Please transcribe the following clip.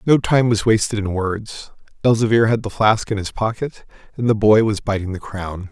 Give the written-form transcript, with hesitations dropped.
No time was wasted in words. Elzevir had the flask in his pocket, and the boy was biting the crown.